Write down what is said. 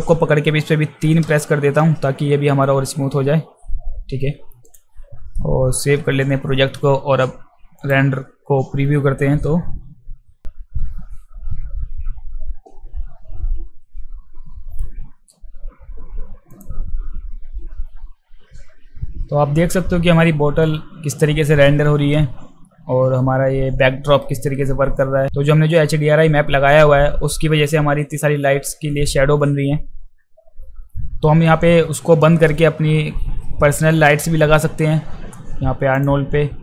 को पकड़ के भी इस पर भी 3 प्रेस कर देता हूँ ताकि ये भी हमारा और स्मूथ हो जाए। ठीक है, और सेव कर लेते हैं प्रोजेक्ट को और अब रेंडर को प्रीव्यू करते हैं। तो आप देख सकते हो कि हमारी बोतल किस तरीके से रेंडर हो रही है और हमारा ये बैकड्रॉप किस तरीके से वर्क कर रहा है। तो जो हमने जो HDRI मैप लगाया हुआ है उसकी वजह से हमारी इतनी सारी लाइट्स के लिए शेडो बन रही हैं। तो हम यहाँ पे उसको बंद करके अपनी पर्सनल लाइट्स भी लगा सकते हैं यहाँ पे आर्नोल्ड पे।